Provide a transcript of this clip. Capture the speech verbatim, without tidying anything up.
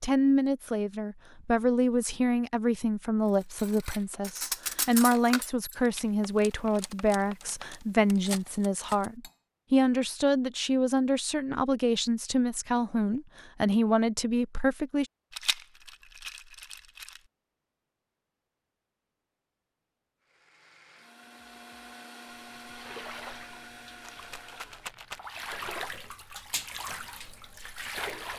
Ten minutes later, Beverly was hearing everything from the lips of the princess, and Marlanx was cursing his way toward the barracks, vengeance in his heart. He understood that she was under certain obligations to Miss Calhoun, and he wanted to be perfectly